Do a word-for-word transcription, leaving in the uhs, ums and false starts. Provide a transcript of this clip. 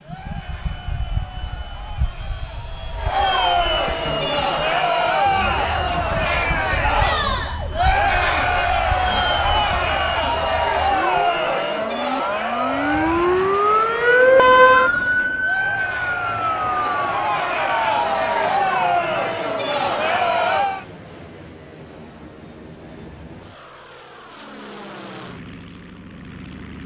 (no speech)